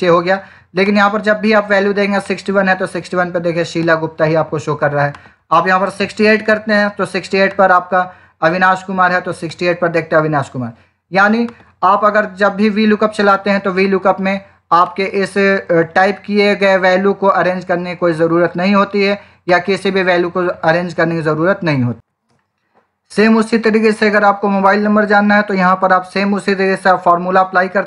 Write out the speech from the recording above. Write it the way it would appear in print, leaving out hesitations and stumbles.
से हो गया। लेकिन यहाँ पर जब भी आप वैल्यू देंगे 61 है तो 61 पे देखिए शीला गुप्ता ही आपको शो कर रहा है। आप यहाँ पर 68 करते हैं तो 68 पर आपका अविनाश कुमार है, तो 68 पर देखते हैं अविनाश कुमार। यानी आप अगर जब भी वी लुकअप चलाते हैं तो वी लुकअप में आपके इस टाइप किए गए वैल्यू को अरेंज करने की कोई ज़रूरत नहीं होती है, या किसी भी वैल्यू को अरेंज करने की ज़रूरत नहीं होती। सेम उसी तरीके से अगर आपको मोबाइल नंबर जानना है तो यहाँ पर आप सेम उसी तरीके से फार्मूला अप्लाई करते